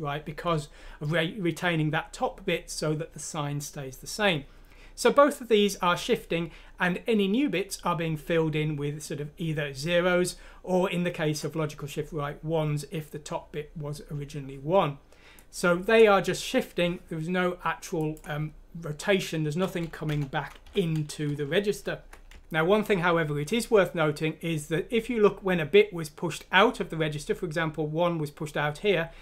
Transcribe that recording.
right, because of retaining that top bit so that the sign stays the same. So both of these are shifting, and any new bits are being filled in with sort of either zeros, or in the case of logical shift right, ones if the top bit was originally 1. So they are just shifting. There's no actual rotation. There's nothing coming back into the register. Now, one thing, however, it is worth noting is that if you look when a bit was pushed out of the register, for example, 1 was pushed out here,